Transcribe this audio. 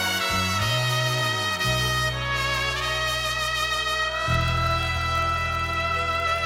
(no speech)